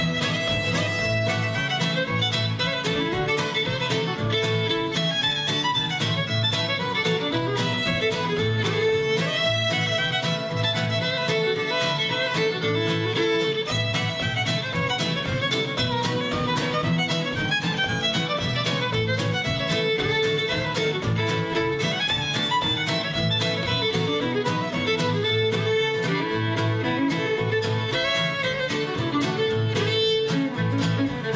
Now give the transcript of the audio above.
(no speech)